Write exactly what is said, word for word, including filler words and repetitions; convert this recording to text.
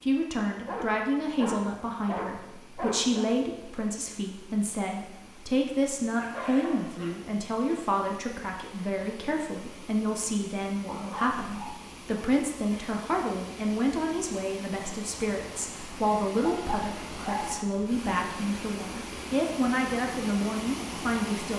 She returned, dragging a hazelnut behind her, which she laid at the prince's feet and said, "Take this nut home with you and tell your father to crack it very carefully, and you'll see then what will happen." The prince thanked her heartily and went on his way in the best of spirits, while the little puddock crept slowly back into the water. "If, when I get up in the morning, find you still